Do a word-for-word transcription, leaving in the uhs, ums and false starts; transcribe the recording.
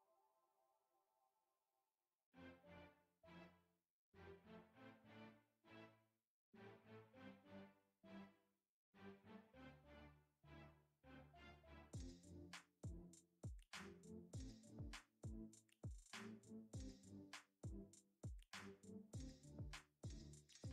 (no speech)